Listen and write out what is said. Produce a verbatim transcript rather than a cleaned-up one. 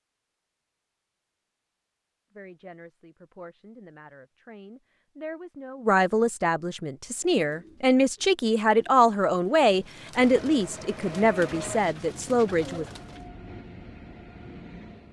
Very generously proportioned in the matter of train, there was no rival establishment to sneer, and Miss Chickie had it all her own way, and at least it could never be said that Slowbridge was